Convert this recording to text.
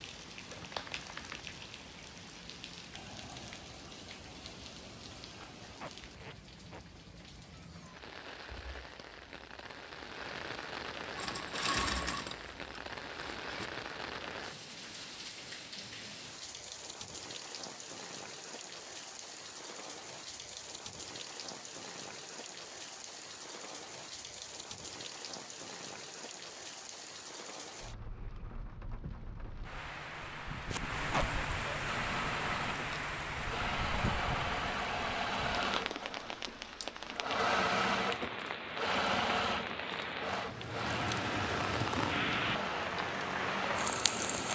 (no speech)